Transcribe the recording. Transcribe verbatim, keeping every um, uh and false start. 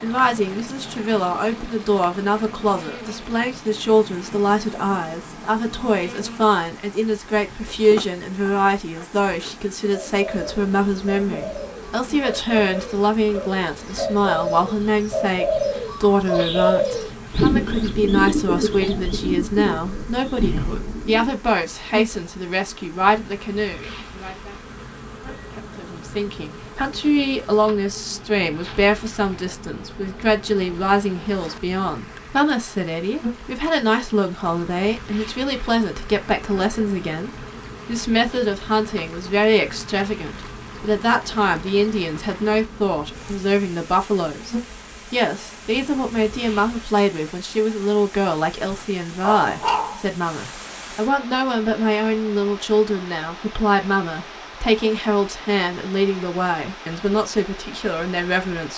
and rising, Mrs. Travilla opened the door of another closet, displaying to the children's delighted eyes other toys as fine and in as great profusion and variety as those she considered sacred to her mother's memory. Elsie returned the loving glance with a smile, while her namesake daughter remarked, "Mamma couldn't be nicer or sweeter than she is now; nobody could." The other boats hastened to the rescue, righted the canoe, and rowed back again. Hope kept her from sinking. The country along this stream was bare for some distance, with gradually rising hills beyond. "Mamma," said Eddie, "we've had a nice long holiday, and it's really pleasant to get back to lessons again." This method of hunting was very extravagant, but at that time the Indians had no thought of preserving the buffaloes. "Yes, these are what my dear mother played with when she was a little girl like Elsie and Vi," said mamma. "I want no one but my own little children now," replied mamma, taking Harold's hand and leading the way, and were not so particular in their reverence